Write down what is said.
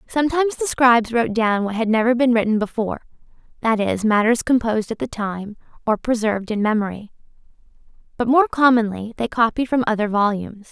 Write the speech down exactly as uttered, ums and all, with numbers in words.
Sometimes the scribes wrote down what had never been written before, that is, matters composed at the time or preserved in memory. But more commonly, they copied from other volumes.